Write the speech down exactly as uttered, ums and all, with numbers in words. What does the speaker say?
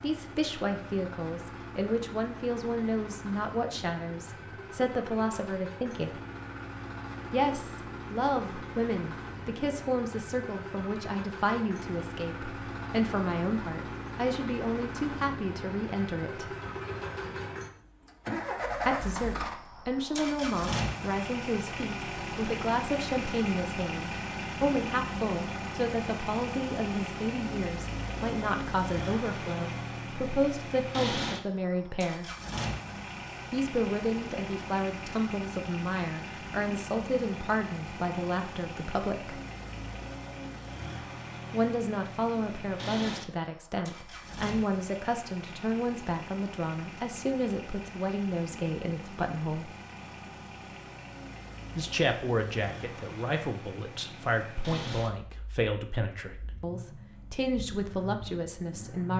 These fishwife vehicles, in which one feels one knows not what shadows, set the philosopher to thinking. Yes, love, women, the kiss forms the circle from which I defy you to escape, and for my own part, I should be only too happy to re-enter it. At dessert, M. Gillenormand, rising to his feet, with a glass of champagne in his hand, only half full, so that the palsy of his eighty years might not cause an overflow, proposed the health of the married pair. These beribboned and beflowered tumbrils of mire are insulted and pardoned by the laughter of the public. One does not follow a pair of lovers to that extent, and one is accustomed to turn one's back on the drama as soon as it puts a wedding nosegay in its buttonhole. This chap wore a jacket that rifle bullets fired point blank failed to penetrate. Tinged with voluptuousness and